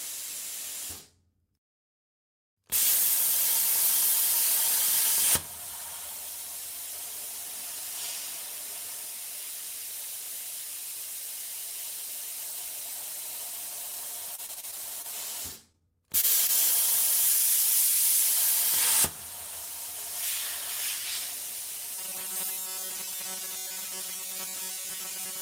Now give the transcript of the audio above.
(no speech)